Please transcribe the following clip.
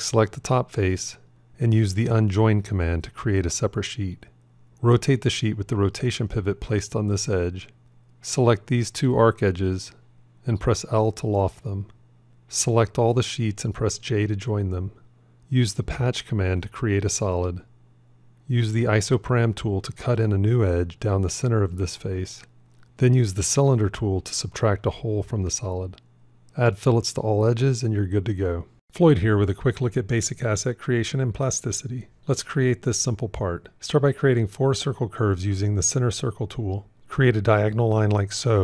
Select the top face and use the unjoin command to create a separate sheet. Rotate the sheet with the rotation pivot placed on this edge. Select these two arc edges and press L to loft them. Select all the sheets and press J to join them. Use the patch command to create a solid. Use the isoparam tool to cut in a new edge down the center of this face. Then use the cylinder tool to subtract a hole from the solid. Add fillets to all edges and you're good to go. Floyd here with a quick look at basic asset creation and plasticity. Let's create this simple part. Start by creating 4 circle curves using the center circle tool. Create a diagonal line like so,